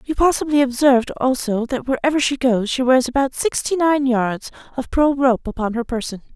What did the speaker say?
You possibly observed also that wherever she goes she wears about 69 yards of pearl rope upon her person.